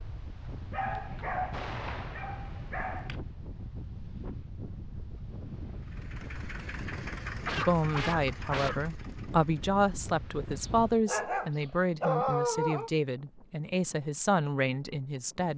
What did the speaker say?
Bohm died, however. Abijah slept with his fathers, and they buried him in the city of David, and Asa his son reigned in his stead.